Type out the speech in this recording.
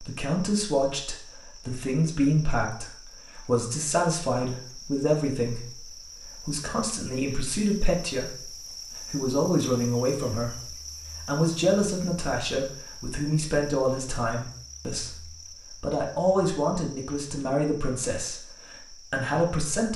The Countess watched the things being packed, was dissatisfied with everything, was constantly in pursuit of Petya, who was always running away from her, and was jealous of Natasha, with whom he spent all his time. But I always wanted Nicholas to marry the princess, and had a presentiment